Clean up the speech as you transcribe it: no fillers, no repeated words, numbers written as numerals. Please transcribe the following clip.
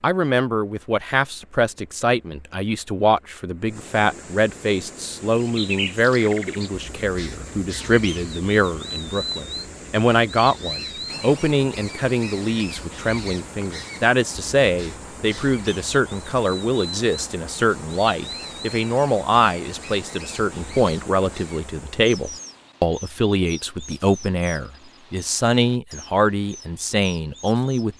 I remember with what half-suppressed excitement I used to watch for the big, fat, red-faced, slow-moving, very old English carrier who distributed the Mirror in Brooklyn. And when I got one, opening and cutting the leaves with trembling fingers, that is to say, they proved that a certain color will exist in a certain light if a normal eye is placed at a certain point relatively to the table. All affiliates with the open air, is sunny and hearty and sane only with